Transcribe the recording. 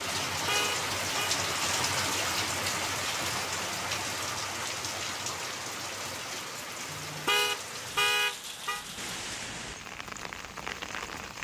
(no speech)